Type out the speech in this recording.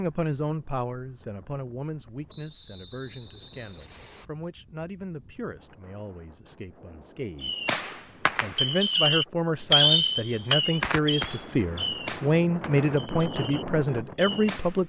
upon his own powers and upon a woman's weakness and aversion to scandal, from which not even the purest may always escape unscathed. And convinced by her former silence that he had nothing serious to fear, Wayne made it a point to be present at every public